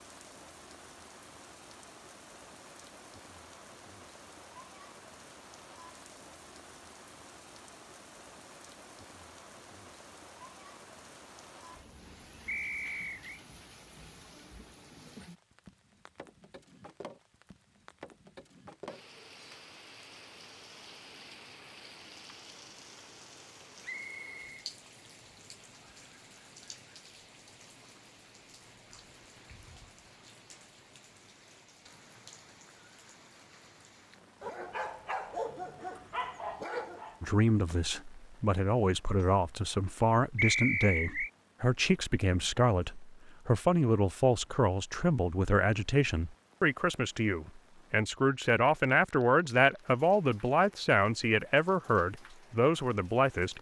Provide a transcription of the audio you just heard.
Dreamed of this, but had always put it off to some far distant day. Her cheeks became scarlet. Her funny little false curls trembled with her agitation. "Merry Christmas to you." And Scrooge said often afterwards that, of all the blithe sounds he had ever heard, those were the blithest